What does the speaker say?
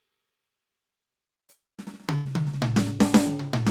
(no speech)